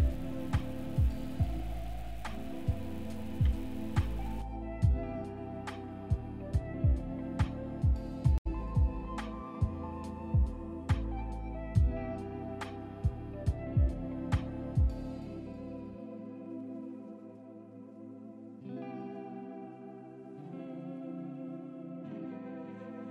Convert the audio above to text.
(no speech)